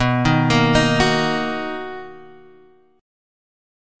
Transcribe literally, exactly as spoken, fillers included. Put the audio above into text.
(no speech)